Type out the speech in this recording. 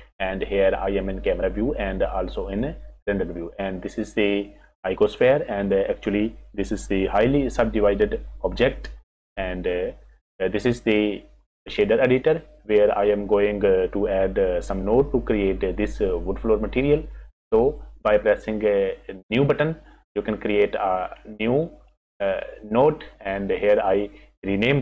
and here I am in camera view and also in render view, and this is the icosphere, and actually this is the highly subdivided object, and this is the shader editor where I am going to add some node to create this wood floor material. So by pressing a new button, you can create a new node, and here I rename